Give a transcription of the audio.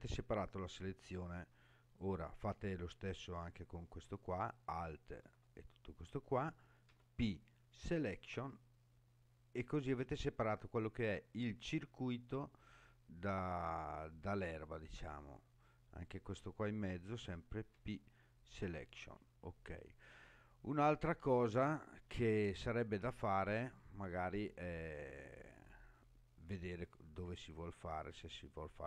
separato la selezione. Ora fate lo stesso anche con questo qua, Alt e tutto questo qua, P Selection, e così avete separato quello che è il circuito dall'erba, diciamo. Anche questo qua in mezzo, sempre P Selection. Ok. Un'altra cosa che sarebbe da fare, magari, è vedere dove si vuol fare, se si vuol fare